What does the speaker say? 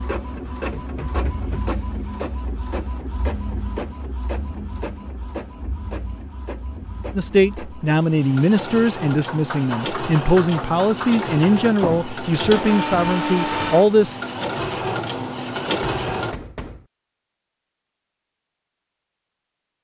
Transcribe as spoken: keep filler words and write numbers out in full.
The state, nominating ministers and dismissing them, imposing policies and, in general, usurping sovereignty. All this